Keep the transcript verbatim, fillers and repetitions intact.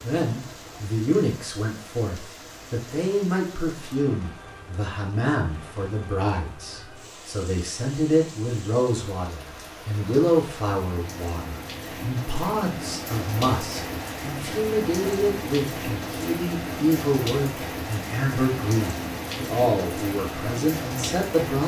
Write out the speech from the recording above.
Then the eunuchs went forth, that they might perfume the hammam for the brides. So they scented it with rose water, and willow flower water, and pods of musk, and fumigated it with Kiri beetle work and amber green. All who were present set the bride